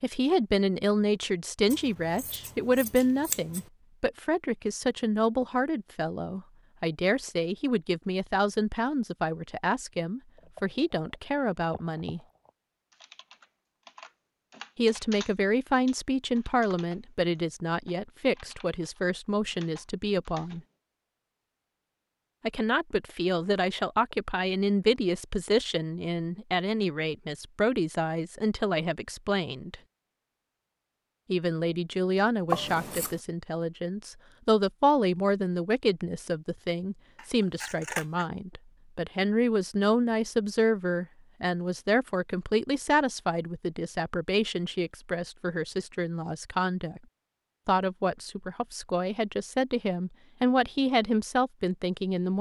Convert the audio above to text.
If he had been an ill-natured, stingy wretch, it would have been nothing. But Frederick is such a noble-hearted fellow. I dare say he would give me 1,000 pounds if I were to ask him, for he don't care about money. He is to make a very fine speech in Parliament, but it is not yet fixed what his first motion is to be upon. I cannot but feel that I shall occupy an invidious position in, at any rate, Miss Brodie's eyes, until I have explained. Even Lady Juliana was shocked at this intelligence, though the folly more than the wickedness of the thing seemed to strike her mind. But Henry was no nice observer, and was therefore completely satisfied with the disapprobation she expressed for her sister-in-law's conduct. Thought of what Serpuhovskoy had just said to him, and what he had himself been thinking in the